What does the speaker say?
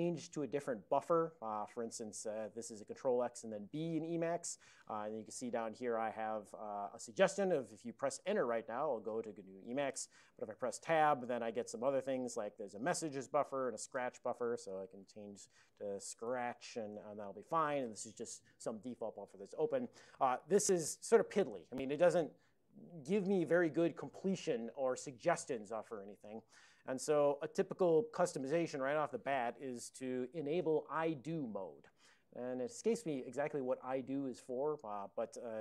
change to a different buffer. For instance, this is a Control X and then B in Emacs. And you can see down here I have a suggestion of if you press Enter right now, I'll go to GNU Emacs. But if I press Tab, then I get some other things like there's a messages buffer and a scratch buffer. So I can change to scratch and that'll be fine. And this is just some default buffer that's open. This is sort of piddly. I mean, it doesn't give me very good completion or suggestions for anything. And so a typical customization right off the bat is to enable I do mode. And it escapes me exactly what I do is for, but